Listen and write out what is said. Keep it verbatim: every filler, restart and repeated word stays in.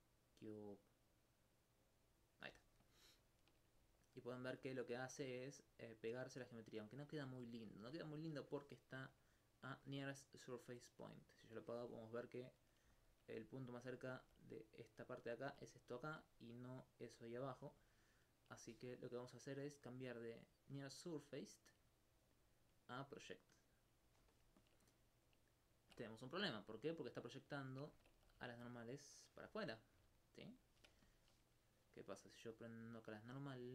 cube. Ahí está. Y pueden ver que lo que hace es eh, pegarse a la geometría, aunque no queda muy lindo. No queda muy lindo porque está a nearest surface point. Si yo lo apago podemos ver que el punto más cerca de esta parte de acá es esto acá y no eso ahí abajo. Así que lo que vamos a hacer es cambiar de nearest surface a project. Tenemos un problema. ¿Por qué? Porque está proyectando a las normales para afuera. ¿Sí? ¿Qué pasa si yo prendo acá las normales?